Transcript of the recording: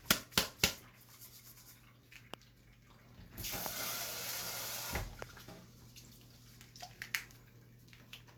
(no speech)